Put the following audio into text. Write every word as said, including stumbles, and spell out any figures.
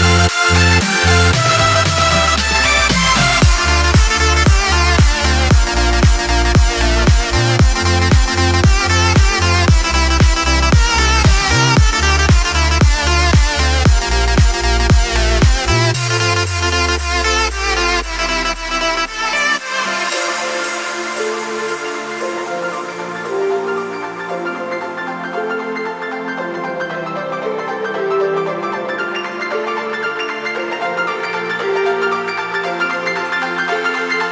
(no speech)